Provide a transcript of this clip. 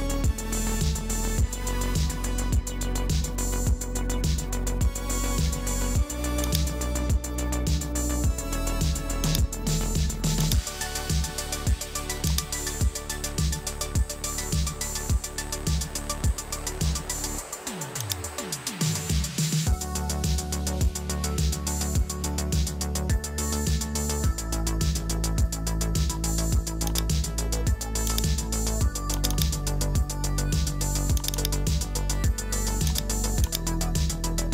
(no speech)